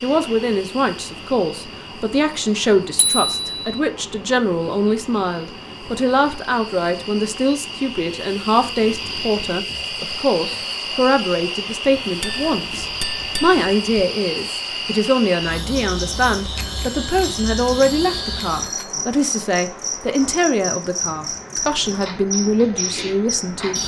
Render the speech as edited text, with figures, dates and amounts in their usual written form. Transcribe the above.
He was within his rights, of course, but the action showed distrust, at which the general only smiled, but he laughed outright when the still stupid and half-dazed porter, of course, corroborated the statement at once. My idea is, it is only an idea, understand, that the person had already left the car, that is to say, the interior of the car. Discussion had been religiously listened to.